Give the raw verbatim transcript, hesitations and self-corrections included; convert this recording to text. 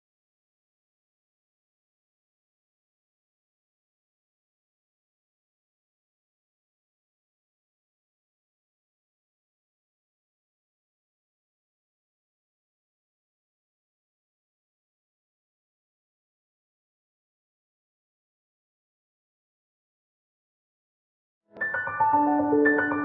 (no speech)